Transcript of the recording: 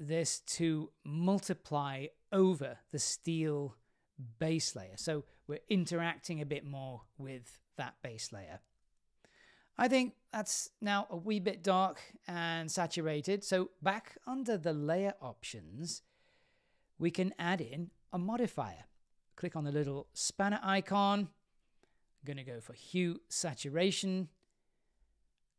this to multiply over the steel base layer. So we're interacting a bit more with that base layer. I think that's now a wee bit dark and saturated. So back under the layer options, we can add in a modifier. Click on the little spanner icon. I'm going to go for hue saturation.